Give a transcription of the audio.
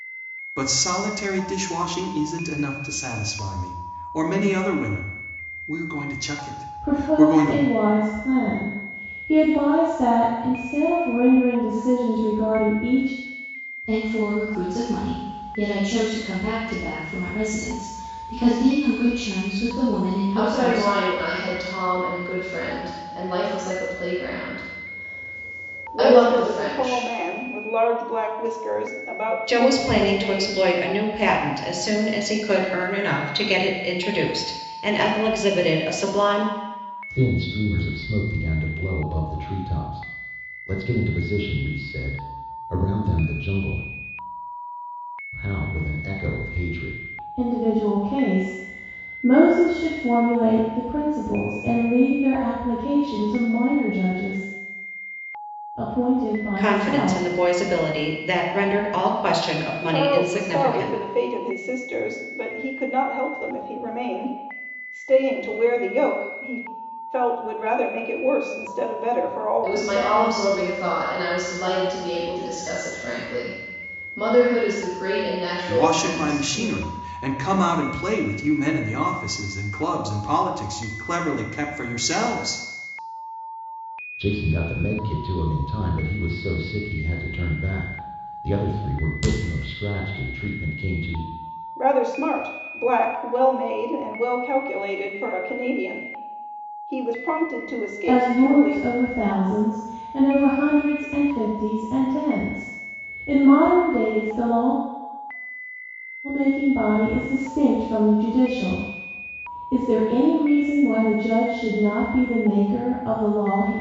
But solitary dishwashing isn't enough to satisfy me, or many other women. We're going to chuck it. Proposed a wise plan. He advised that, instead of rendering decisions regarding each and for recruits of money, yet I chose to come back to Bath for my residence, because being on good terms with the woman in whose house... I had Tom and a good friend, and life was like a playground. I loved the French. A tall man with large black whiskers about... Joe was planning to exploit a new patent as soon as he could earn enough to get it introduced, and Ethel exhibited a sublime... Thin streamers of smoke began to blow above the treetops. "Let's get into position," Reese said. Around them the jungle howled with an echo of hatred. Individual case. Moses should formulate the principles and leave their application to minor judges appointed by confidence in the boy's ability that rendered all question of money insignificant. Sorry for the fate of his sisters, but he could not help them if he remained. Staying to wear the yoke, he felt would rather make it worse instead of better for all. It was my all-absorbing thought, and I was delighted to be able to discuss it frankly. Motherhood is the great and natural... Wash up my machinery and come out and play with you men in the offices and clubs and politics you've cleverly kept for yourselves. Jason got the med kit to him in time, but he was so sick he had to turn back. The other three were bitten or scratched, and treatment came to... Rather smart, black, well-made, and well-calculated for a Canadian. He was prompted to escape... As rulers over thousands, and over hundreds and fifties and tens. In modern days, the law-making body is distinct from the judicial. Is there any reason why the judge should not be the maker of the law